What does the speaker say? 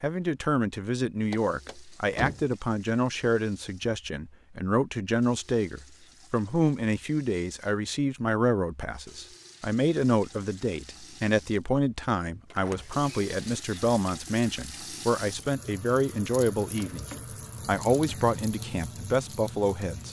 Having determined to visit New York, I acted upon General Sheridan's suggestion and wrote to General Stager, from whom in a few days I received my railroad passes. I made a note of the date, and at the appointed time I was promptly at Mr. Belmont's mansion, where I spent a very enjoyable evening. I always brought into camp the best buffalo heads,